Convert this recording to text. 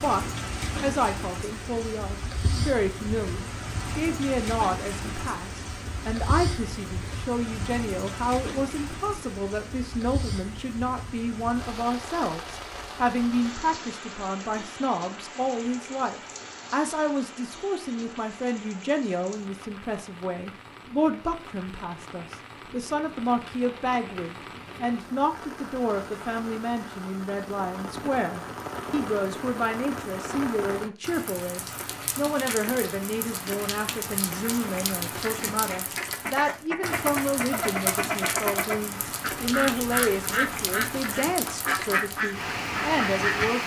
Spock, as I called him, for we are very familiar, gave me a nod as he passed, and I proceeded to show Eugenio how it was impossible that this nobleman should not be one of ourselves, having been practiced upon by snobs all his life. As I was discoursing with my friend Eugenio in this impressive way, Lord Buckram passed us, the son of the Marquis of Bagwig, and knocked at the door of the family mansion in Red Lion Square. Negroes were by nature a singularly cheerful race. No one ever heard of a native-born African Zuluman or Torquemada, that even from religion they dismissed all dreams. In their hilarious rituals they danced, so to speak, and, as it were,